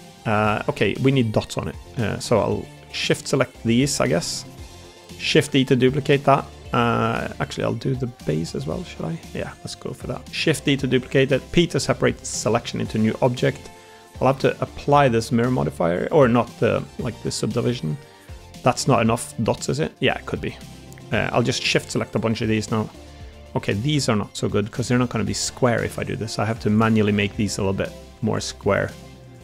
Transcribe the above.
Okay, we need dots on it. So I'll shift select these, I guess. Shift D to duplicate that. Actually, I'll do the base as well, should I? Yeah, let's go for that. Shift D to duplicate it. P to separate the selection into new object. I'll have to apply this mirror modifier, or not the subdivision. That's not enough dots, is it? Yeah, it could be. I'll just shift select a bunch of these now. Okay, these are not so good because they're not going to be square if I do this. I have to manually make these a little bit more square.